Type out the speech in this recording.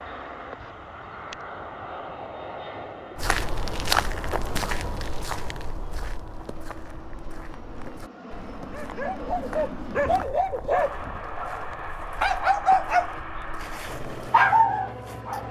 (no speech)